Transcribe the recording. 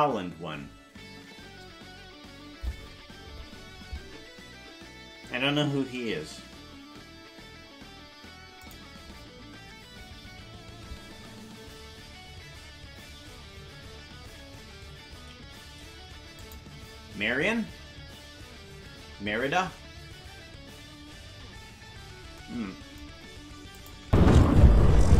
Holland one. I don't know who he is. Marion? Merida?